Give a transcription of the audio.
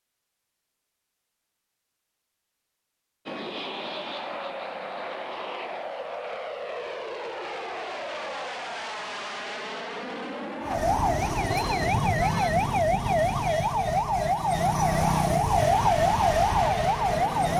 (no speech)